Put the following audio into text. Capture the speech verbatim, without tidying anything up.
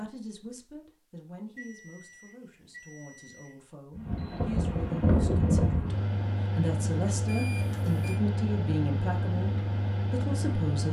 But it is whispered that when he is most ferocious towards his old foe, he is really most considerate, and that Celesta, in the dignity of being implacable, little supposes